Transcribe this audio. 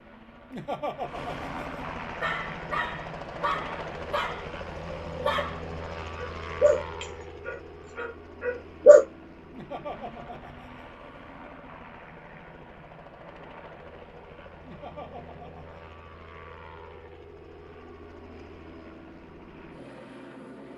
(no speech)